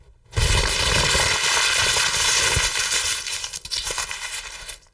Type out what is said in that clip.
(no speech)